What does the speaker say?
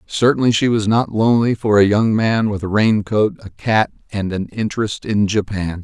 Certainly she was not lonely for a young man with a raincoat, a cat, and an interest in Japan.